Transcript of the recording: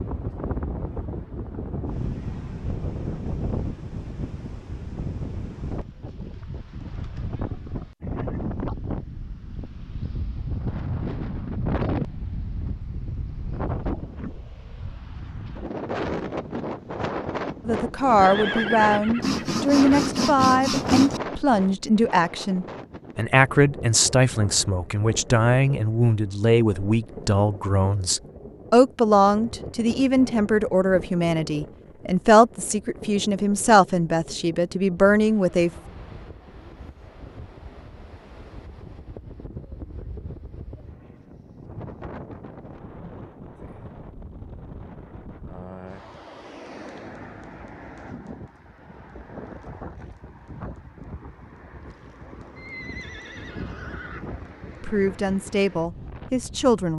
That the car would be round during the next 5 and plunged into action. An acrid and stifling smoke in which dying and wounded lay with weak, dull groans. Oak belonged to the even-tempered order of humanity and felt the secret fusion of himself and Bathsheba to be burning with a proved unstable. His children